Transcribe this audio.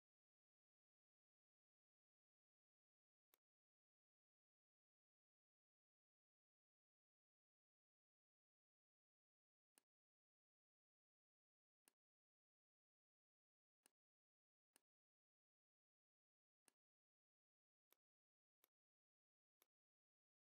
(no speech)